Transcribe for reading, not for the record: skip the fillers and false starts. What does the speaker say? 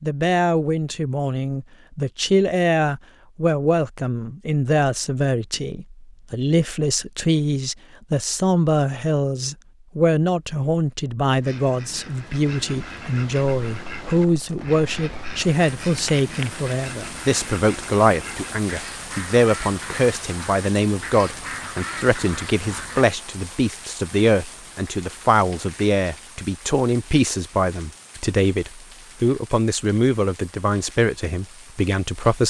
The bare wintry morning, the chill air, were welcome in their severity. The leafless trees, the sombre hills, were not haunted by the gods of beauty and joy, whose worship she had forsaken forever. This provoked Goliath to anger. He thereupon cursed him by the name of God, and threatened to give his flesh to the beasts of the earth, and to the fowls of the air, to be torn in pieces by them. To David, who, upon this removal of the divine spirit to him, began to prophesy